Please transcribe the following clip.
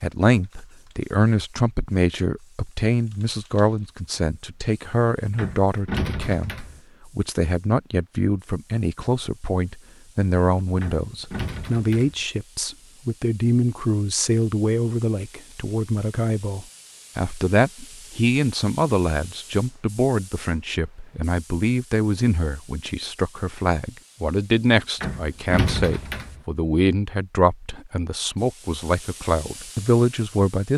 At length, the earnest trumpet major obtained Mrs. Garland's consent to take her and her daughter to the camp, which they had not yet viewed from any closer point than their own windows. Now the 8 ships, with their demon crews, sailed away over the lake toward Maracaibo. After that, he and some other lads jumped aboard the French ship, and I believe they was in her when she struck her flag. What it did next, I can't say, for the wind had dropped and the smoke was like a cloud. The villagers were by this